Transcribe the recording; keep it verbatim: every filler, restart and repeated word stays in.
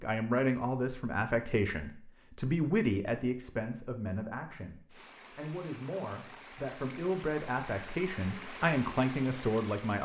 I am writing all this from affectation, to be witty at the expense of men of action. And what is more, that from ill-bred affectation I am clanking a sword like my